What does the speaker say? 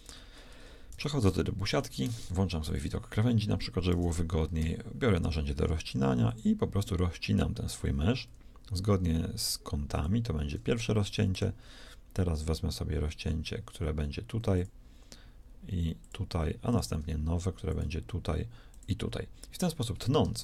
Przechodzę do trybu siatki, włączam sobie widok krawędzi, na przykład, żeby było wygodniej, biorę narzędzie do rozcinania i po prostu rozcinam ten swój mesh. Zgodnie z kątami to będzie pierwsze rozcięcie. Teraz wezmę sobie rozcięcie, które będzie tutaj i tutaj, a następnie nowe, które będzie tutaj i tutaj. I w ten sposób tnąc